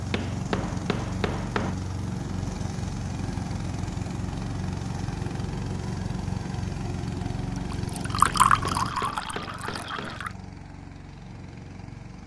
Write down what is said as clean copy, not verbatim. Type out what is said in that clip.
(no speech)